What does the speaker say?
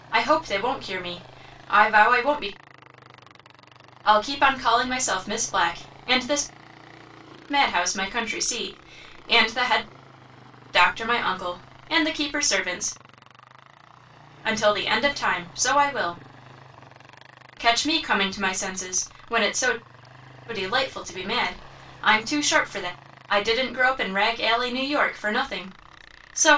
I hope they won't cure me. I vow I won't be. I'll keep on calling myself Miss Black, and this madhouse my country seat, and the head doctor my uncle, and the keeper's servants, until the end of time, so I will. Catch me coming to my senses, when it's so delightful to be mad. I'm too sharp for that. I didn't grow up in Rag Alley, New York, for nothing. So